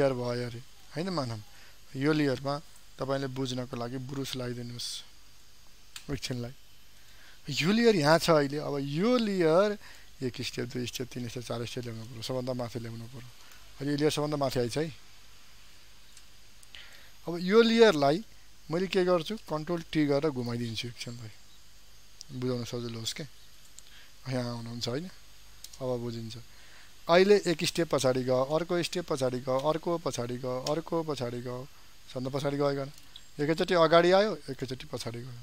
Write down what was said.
clear भयो अरे हैन मानम यो लेयरमा तपाईले बुझ्नको लागि ब्रुस लगाइदिनुस् एकछिनलाई यो लेयर यहाँ छ अहिले अब यो layer 1 step 2 step 3 step 4 step ल्याउनु पर्यो सबभन्दा माथि ल्याउनु पर्यो अहिले लेयर सबभन्दा माथि आइछ है अब यो लेयरलाई मैले के गर्छु कन्ट्रोल टी गरेर घुमाइदिन्छु एकछिनलाई बुझाउन सजिलो होस् के यहाँ आउनुहुन्छ हैन अब बुझिन्छ अहिले 1 स्टेप पछाडी गयो अर्को स्टेप पछाडी गयो अर्को पछाडी गयो अर्को पछाडी गयो सन्द पछाडी गयो एकैचोटी अगाडि आयो एकैचोटी पछाडी गयो